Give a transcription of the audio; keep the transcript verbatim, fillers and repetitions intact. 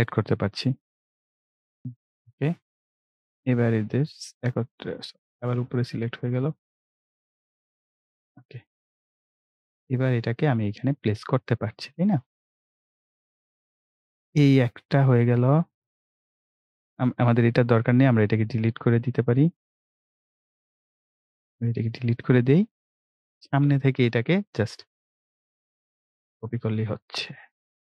Add করতে পারছি। ওকে। এবার এদের একত্রে আবার উপরে সিলেক্ট হয়ে গেল। ওকে। এবার এটাকে আমি এখানে প্লেস করতে পারছি, তাই না? এই একটা হয়ে গেল। আম আমাদের এটার দরকার নেই। আমরা এটাকে ডিলিট করে দিতে পারি। এটাকে ডিলিট করে দেই। সামনে থেকে এটাকে জাস্ট কপি করলেই হচ্ছে।